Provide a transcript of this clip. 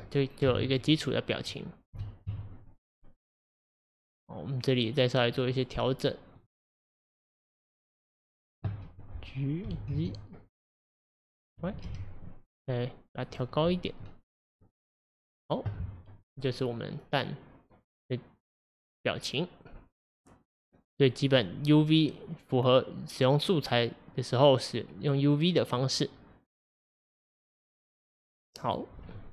就有一个基础的表情。我们这里再稍微做一些调整。把它调高一点。好，这就是我们蛋的表情。最基本 UV 符合使用素材的时候使用 UV 的方式。好。